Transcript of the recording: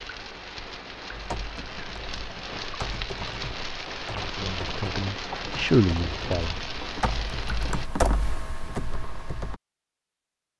Company. Surely you fell.